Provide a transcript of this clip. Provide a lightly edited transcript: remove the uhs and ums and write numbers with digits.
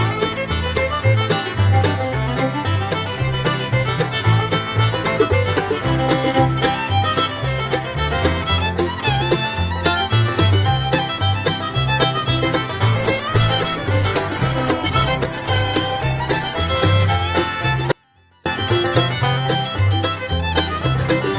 (no speech)